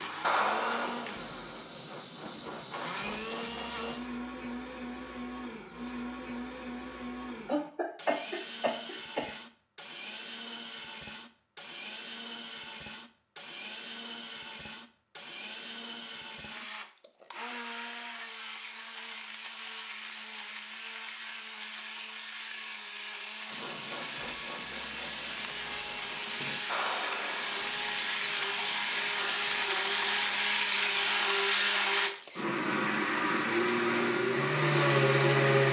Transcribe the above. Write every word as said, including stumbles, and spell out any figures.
(no speech)